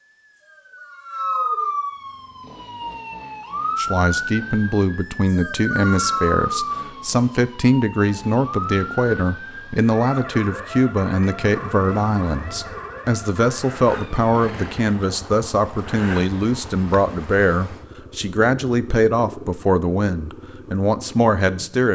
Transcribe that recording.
the rim lies deep in blue between the two hemispheres, some 15 degrees north of the equator, in the latitude of Cuba and the Cape Verde Islands. As the vessel felt the power of the canvas thus opportunely loosed and brought to bear, she gradually paid off before the wind, and once more had steerage